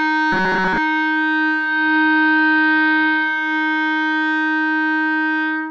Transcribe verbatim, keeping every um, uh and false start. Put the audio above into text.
(no speech)